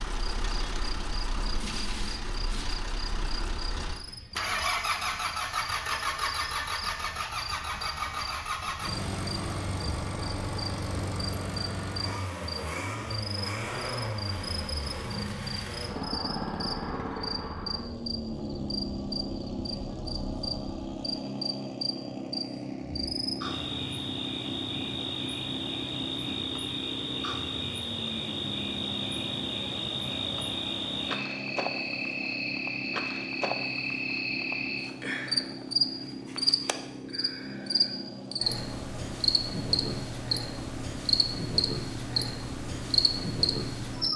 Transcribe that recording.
(no speech)